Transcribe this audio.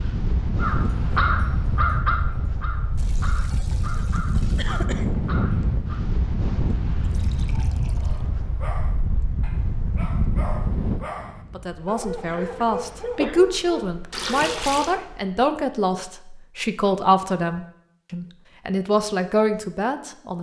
But that wasn't very fast. Be good children, mind father, and don't get lost, she called after them. And it was like going to bed on